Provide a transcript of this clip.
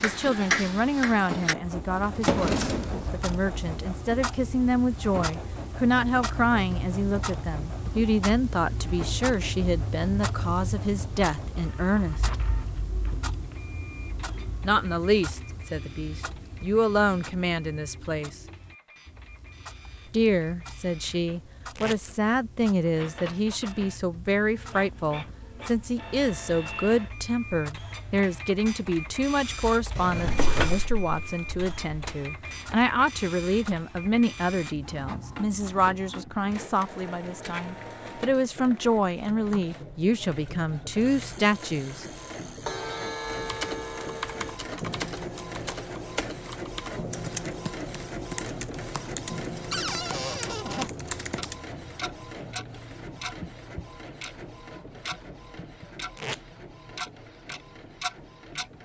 His children came running around him as he got off his horse, but the merchant, instead of kissing them with joy, could not help crying as he looked at them. Beauty then thought to be sure she had been the cause of his death in earnest. "Not in the least," said the Beast. "You alone command in this place." "Dear," said she, "what a sad thing it is that he should be so very frightful, since he is so good-tempered. There is getting to be too much correspondence for Mr. Watson to attend to, and I ought to relieve him of many other details." Mrs. Rogers was crying softly by this time, but it was from joy and relief. "You shall become 2 statues."